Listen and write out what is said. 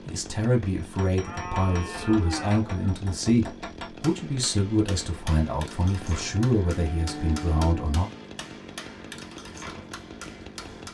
He's terribly afraid that the pirate threw his uncle into the sea. Would you be so good as to find out for me for sure whether he has been drowned or not?